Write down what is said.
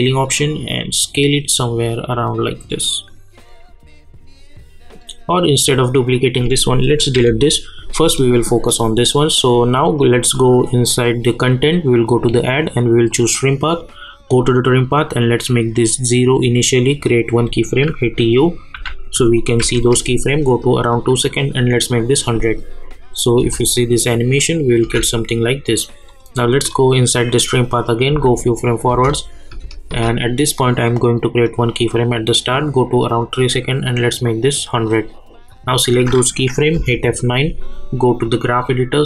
option and scale it somewhere around like this. Or instead of duplicating this one, let's delete this. First we will focus on this one. So now let's go inside the content. We will go to the add and we will choose trim path. Go to the trim path and let's make this 0 initially. Create one keyframe, hit U, so we can see those keyframe. Go to around 2 seconds and let's make this 100. So if you see this animation, we will get something like this. Now let's go inside the trim path again, go few frame forwards, and at this point I'm going to create one keyframe at the start. Go to around 3 seconds and let's make this 100. Now select those keyframe, hit F9, go to the graph editor,